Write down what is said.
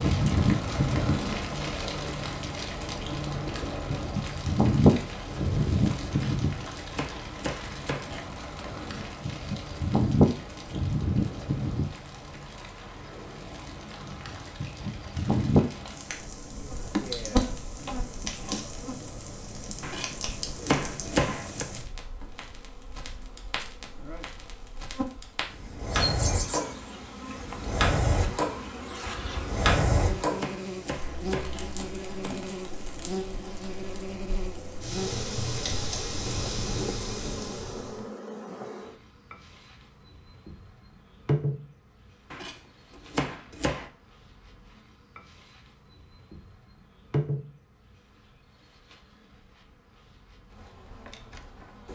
(no speech)